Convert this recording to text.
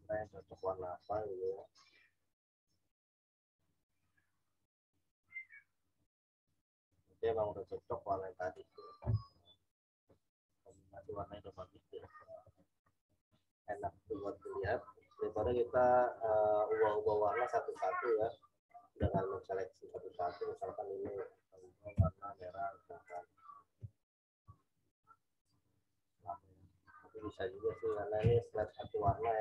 Saya cocok warna apa gitu ya. Oke bang, udah cocok warna yang tadi. Kombinasi warnanya udah bagus ya. Enak buat dilihat. Daripada kita ubah-ubah warna satu-satu ya. Dengan seleksi satu-satu, misalkan ini warna merah, misalkan. Tapi bisa juga sih karena ini satu warna ya.